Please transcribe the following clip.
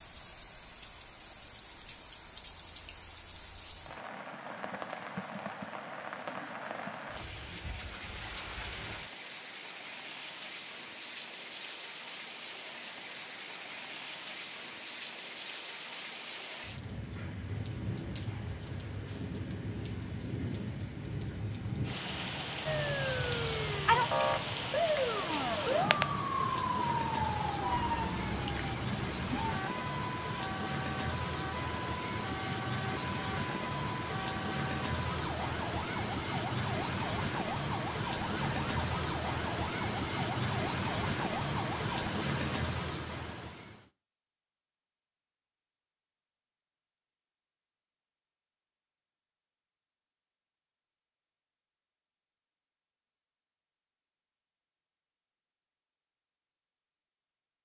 (no speech)